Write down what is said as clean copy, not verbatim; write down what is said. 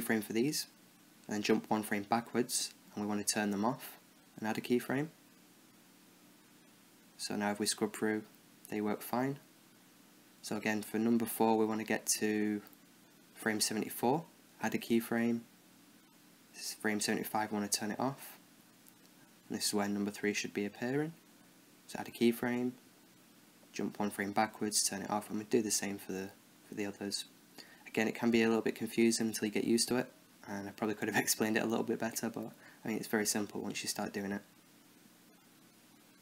keyframe for these, and then jump 1 frame backwards, and we want to turn them off and add a keyframe. So now if we scrub through, they work fine. So again, for number 4 we want to get to frame 74, add a keyframe. This is frame 75, we want to turn it off. And this is where number 3 should be appearing. So add a keyframe, jump 1 frame backwards, turn it off, and we do the same for the others. Again, it can be a little bit confusing until you get used to it, and I probably could have explained it a little bit better, but I mean it's very simple once you start doing it.